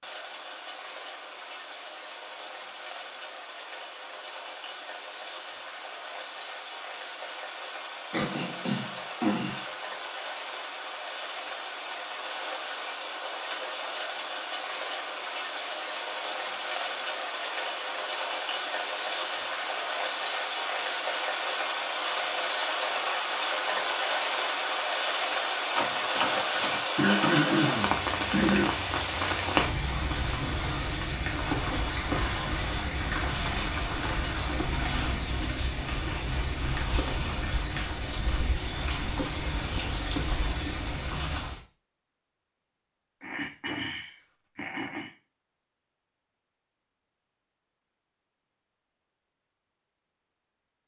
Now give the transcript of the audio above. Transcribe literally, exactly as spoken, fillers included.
(no speech)